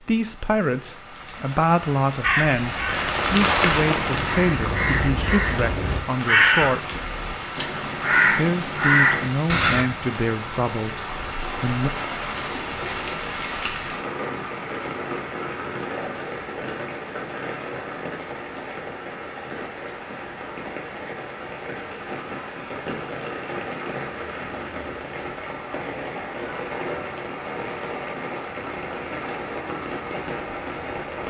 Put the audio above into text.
These pirates, a bad lot of men, used to wait for sailors to be shipwrecked on their shores. There seemed no end to their troubles, and